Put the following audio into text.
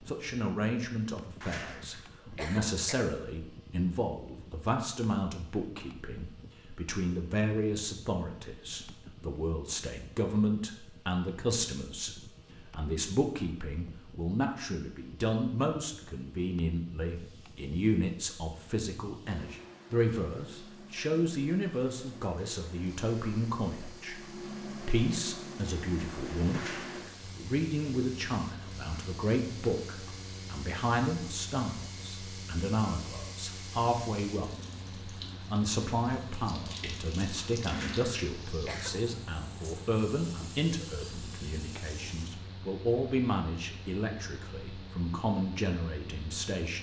Such an arrangement of affairs will necessarily involve a vast amount of bookkeeping between the various authorities, the world state government and the customers, and this bookkeeping will naturally be done most conveniently in units of physical energy. The reverse shows the universal goddess of the utopian coinage, peace as a beautiful woman, reading with a child out of a great book, and behind them stars and an hourglass halfway run, and the supply of power for domestic and industrial purposes and for urban and inter-urban communications will all be managed electrically from common generating stations.